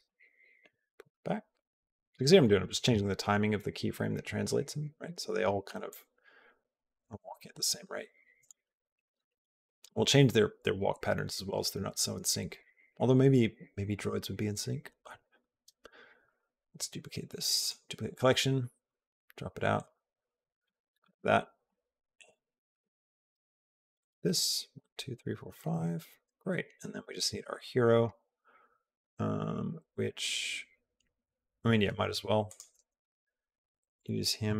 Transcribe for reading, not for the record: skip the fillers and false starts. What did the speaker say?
Back. You can see what I'm doing. I'm just changing the timing of the keyframe that translates them, right? So they all kind of are walking at the same rate. We'll change their walk patterns as well so they're not so in sync. Although maybe droids would be in sync. Let's duplicate this. Duplicate collection. Drop it out. That. This. 1, 2, 3, 4, 5. Great. And then we just need our hero, which, I mean, yeah, might as well use him.